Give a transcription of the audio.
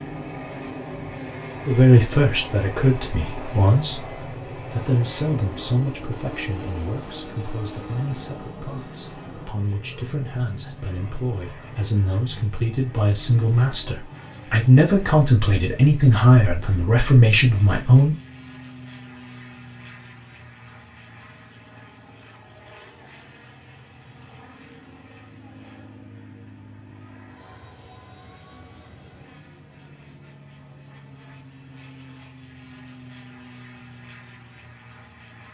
The very first that occurred to me was, that there is seldom so much perfection in works composed of many separate parts, upon which different hands had been employed, as in those completed by a single master. I have never contemplated anything higher than the reformation of my own